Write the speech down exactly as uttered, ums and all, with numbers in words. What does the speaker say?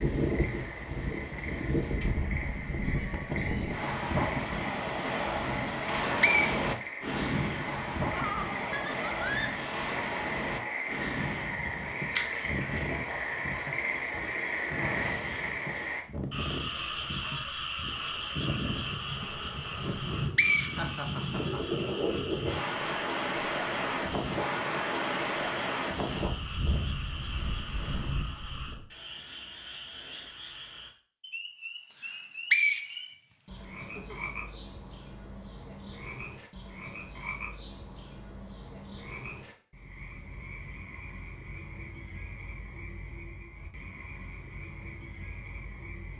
(no speech)